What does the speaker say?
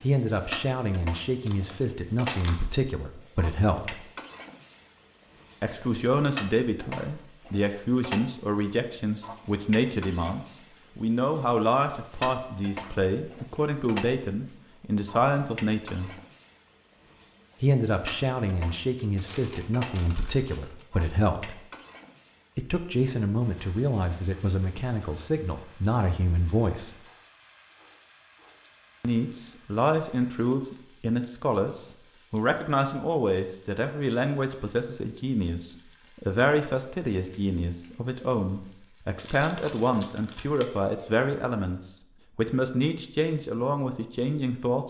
He ended up shouting and shaking his fist at nothing in particular, but it helped. Exclusiones debitae, the exclusions or rejections which nature demands. We know how large a part these play, according to Bacon, in the science of nature. He ended up shouting and shaking his fist at nothing in particular, but it helped. It took Jason a moment to realize that it was a mechanical signal, not a human voice. Needs lies in truth in its scholars, who recognizing always that every language possesses a genius, a very fastidious genius of its own, expand at once and purify its very elements, which must needs change along with the changing thoughts